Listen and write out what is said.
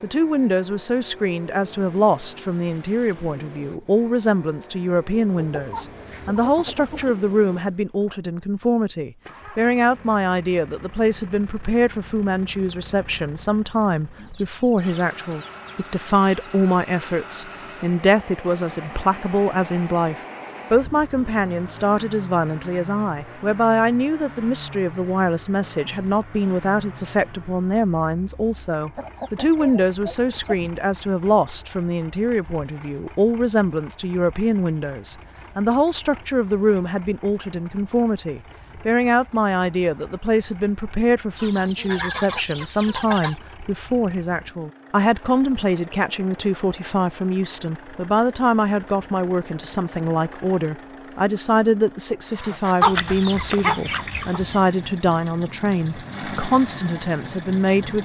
The two windows were so screened as to have lost, from the interior point of view, all resemblance to European windows, and the whole structure of the room had been altered in conformity, bearing out my idea that the place had been prepared for Fu Manchu's reception some time before his actual. It defied all my efforts. In death it was as implacable as in life. Both my companions started as violently as I, whereby I knew that the mystery of the wireless message had not been without its effect upon their minds also. The two windows were so screened as to have lost, from the interior point of view, all resemblance to European windows, and the whole structure of the room had been altered in conformity, bearing out my idea that the place had been prepared for Fu Manchu's reception some time before his actual. I had contemplated catching the 2:45 from Euston, but by the time I had got my work into something like order, I decided that the 6:55 would be more suitable, and decided to dine on the train. Constant attempts had been made to